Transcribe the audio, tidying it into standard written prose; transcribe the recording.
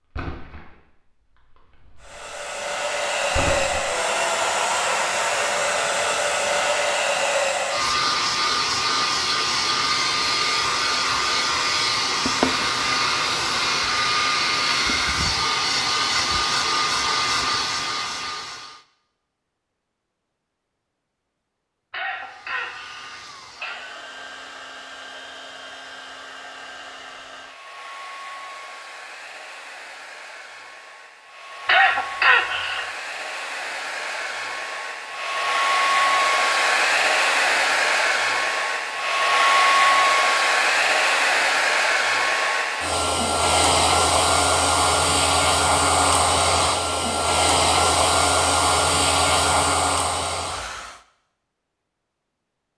(no speech)